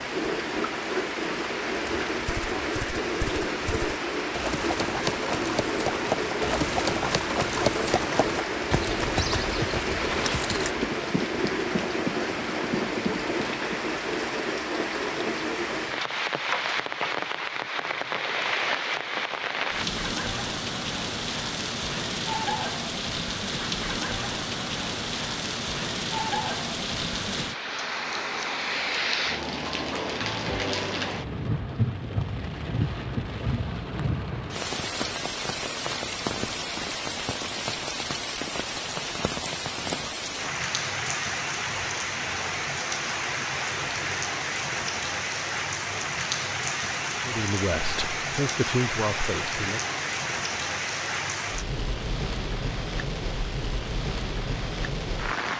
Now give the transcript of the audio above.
In the west, place the tune to our place to make